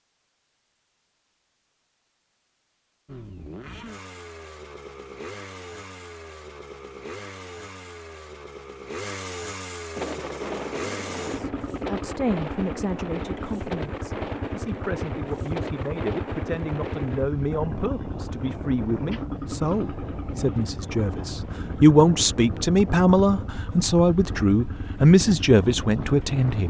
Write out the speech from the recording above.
Abstain from exaggerated compliments. You see presently what use he made of it, pretending not to know me on purpose, to be free with me. So, said Mrs. Jervis, you won't speak to me, Pamela? And so I withdrew, and Mrs. Jervis went to attend him.